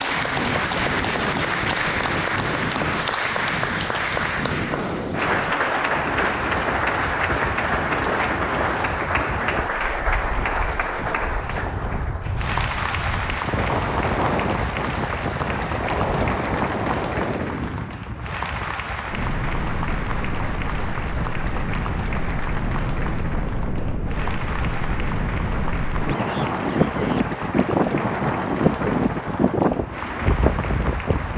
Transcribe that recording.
(no speech)